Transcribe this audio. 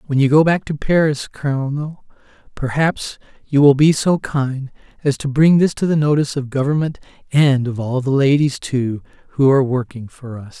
When you go back to Paris, Colonel, perhaps you will be so kind as to bring this to the notice of government and of all the ladies, too, who are working for us.